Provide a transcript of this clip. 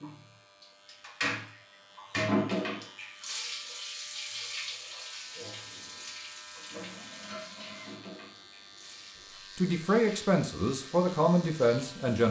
To defray expenses for the common defense and